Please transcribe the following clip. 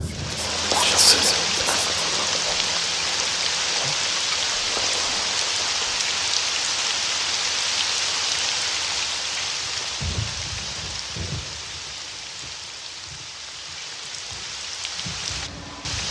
(no speech)